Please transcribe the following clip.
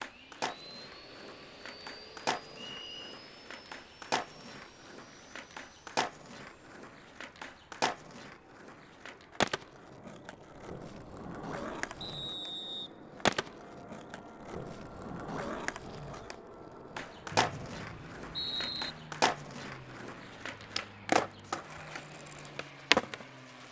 (no speech)